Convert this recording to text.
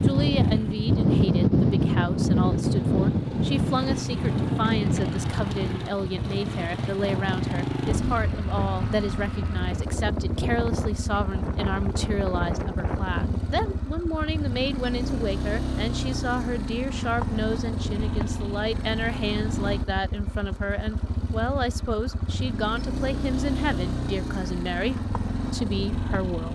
Julia envied and hated the big house and all it stood for. She flung a secret defiance at this coveted and elegant Mayfair that lay around her, this heart of all that is recognized, accepted, carelessly sovereign in our materialized upper class. Then, one morning, the maid went in to wake her, and she saw her dear sharp nose and chin against the light, and her hands like that in front of her, and, well, I suppose she'd gone to play hymns in heaven, dear Cousin Mary, to be her world.